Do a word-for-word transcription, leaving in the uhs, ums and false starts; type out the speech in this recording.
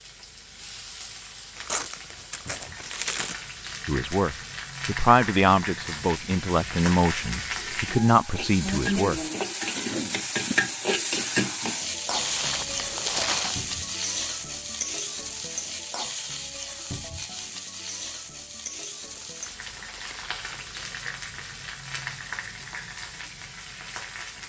To his work. Deprived of the objects of both intellect and emotion, he could not proceed to his work.